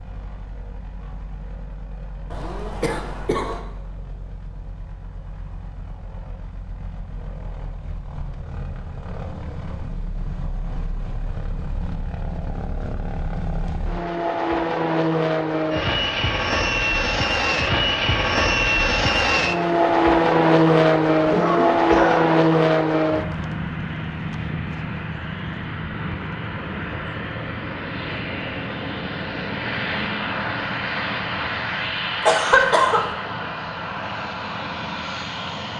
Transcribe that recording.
(no speech)